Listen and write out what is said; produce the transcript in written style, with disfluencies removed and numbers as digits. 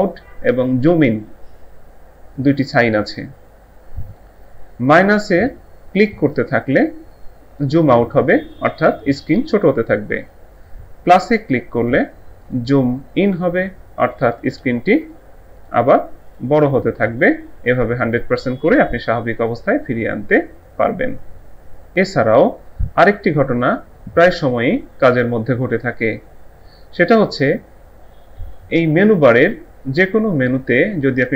Out এবং zoom in দুইটি sign আছে। মাইনাসে ক্লিক করতে থাকলে জুম আউট হবে, অর্থাৎ স্ক্রিন ছোট হতে থাকবে। প্লাসে ক্লিক করলে জুম ইন হবে, অর্থাৎ স্ক্রিনটি আবার বড় হতে থাকবে। এভাবে 100% করে আপনি স্বাভাবিক অবস্থায় ফিরিয়ে আনতে পারবেন। এছাড়াও আরেকটি ঘটনা প্রায় সময়ই কাজের মধ্যে ঘটে থাকে, সেটা হচ্ছে এই মেনু বারের যে কোনো মেনুতে যদি আপনি